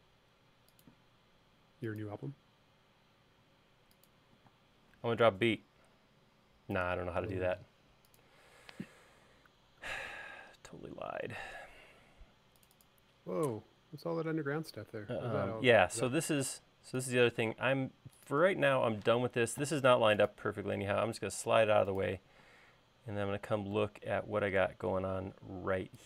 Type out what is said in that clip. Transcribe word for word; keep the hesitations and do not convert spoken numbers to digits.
Your new album? I'm gonna drop beat. Nah, I don't know how to do that. Totally lied. Whoa, what's all that underground stuff there? Uh, um, all, yeah, so that... this is so this is the other thing. I'm for right now. I'm done with this. This is not lined up perfectly anyhow. I'm just gonna slide it out of the way, and then I'm gonna come look at what I got going on right